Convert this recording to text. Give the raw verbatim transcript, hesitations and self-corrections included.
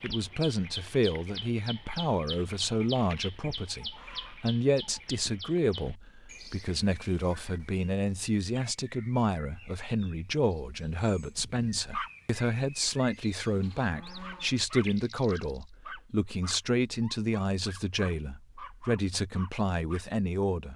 It was pleasant to feel that he had power over so large a property, and yet disagreeable, because Nekhludoff had been an enthusiastic admirer of Henry George and Herbert Spencer. With her head slightly thrown back, she stood in the corridor, looking straight into the eyes of the jailer, ready to comply with any order.